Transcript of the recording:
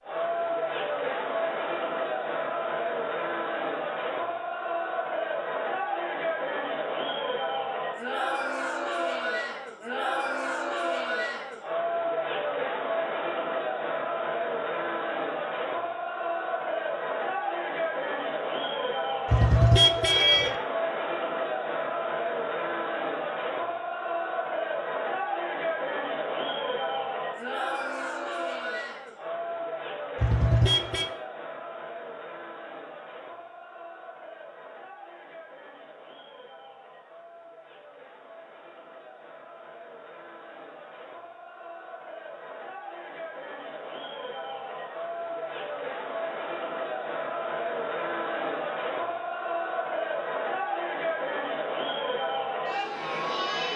(no speech)